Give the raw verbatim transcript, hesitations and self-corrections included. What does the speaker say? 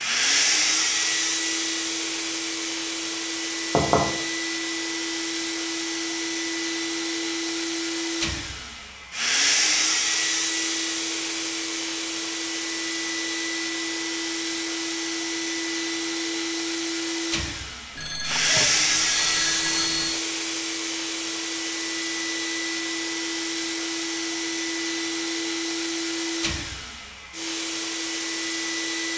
(no speech)